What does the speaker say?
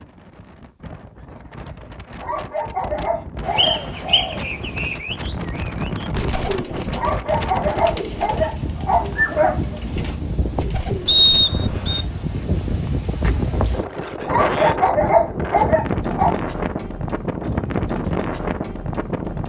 (no speech)